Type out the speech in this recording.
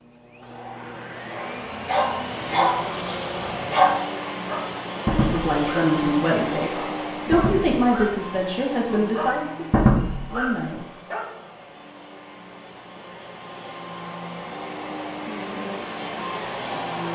To blind Remington's wedding cake. Don't you think my business venture has been a decided success? Well, no.